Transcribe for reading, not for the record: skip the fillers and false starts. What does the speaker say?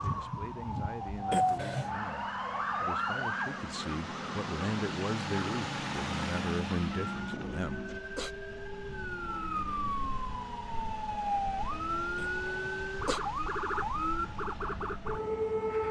displayed anxiety in that direction now. But as far as she could see, what land it was they reached was a matter of indifference to them.